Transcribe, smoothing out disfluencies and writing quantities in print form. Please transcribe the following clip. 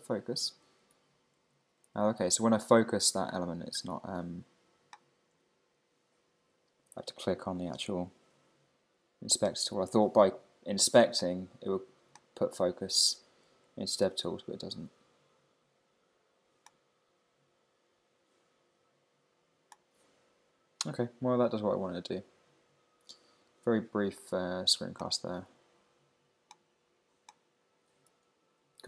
focus. Oh, okay, so when I focus that element, it's not. I have to click on the actual inspector tool. I thought by inspecting it would put focus into DevTools, but it doesn't. Okay, well that does what I wanted to do. Very brief screencast there.